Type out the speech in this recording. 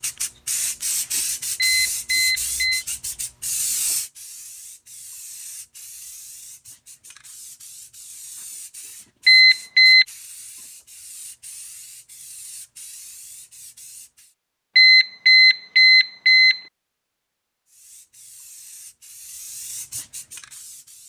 (no speech)